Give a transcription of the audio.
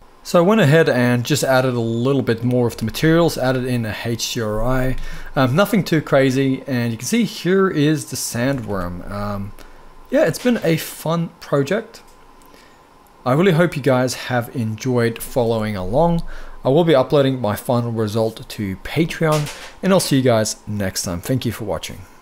So I went ahead and just added a little bit more of the materials, added in a HDRI, nothing too crazy, and you can see here is the sandworm. Yeah, it's been a fun project. I really hope you guys have enjoyed following along. I will be uploading my final result to Patreon, and I'll see you guys next time. Thank you for watching.